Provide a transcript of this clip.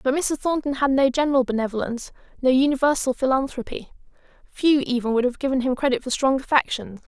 But Mr. Thornton had no general benevolence, no universal philanthropy. Few even would have given him credit for strong affections.